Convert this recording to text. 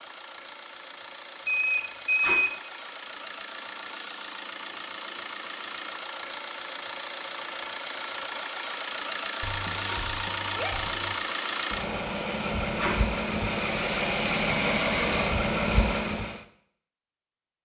(no speech)